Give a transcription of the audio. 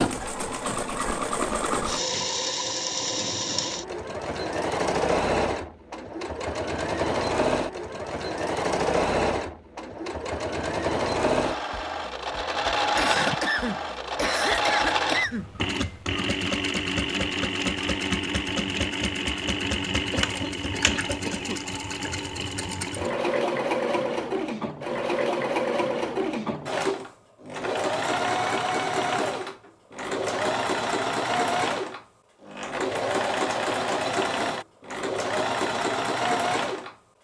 (no speech)